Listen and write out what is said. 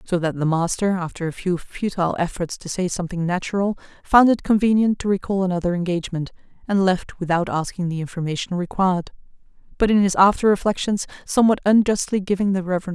so that the master, after a few futile efforts to say something natural, found it convenient to recall another engagement, and left without asking the information required. But in his after-reflections, somewhat unjustly giving the Rev.